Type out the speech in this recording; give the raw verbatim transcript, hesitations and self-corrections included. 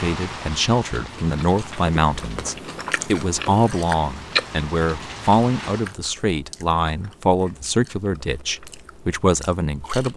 shaded and sheltered from the north by mountains. It was oblong, and where, falling out of the straight line, followed the circular ditch, which was of an incredible